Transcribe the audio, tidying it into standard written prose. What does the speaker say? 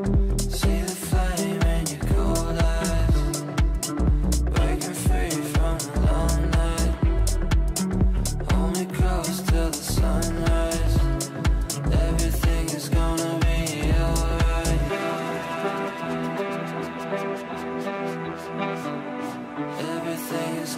See the flame in your cold eyes, breaking free from the long night. Hold me close till the sunrise. Everything is gonna be alright. Everything is